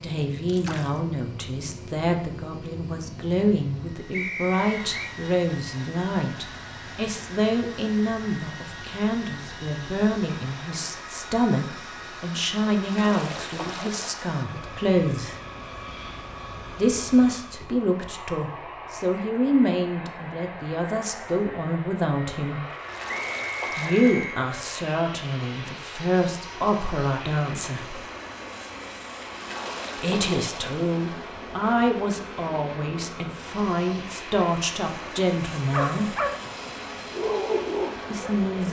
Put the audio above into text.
Davy now noticed that the Goblin was glowing with a bright rosy light, as though a number of candles were burning in his stomach and shining out through his scarlet clothes. This must be looked to, so he remained and let the others go on without him. "You are certainly the first opera dancer." "It is true, I was always a fine starched-up gentleman."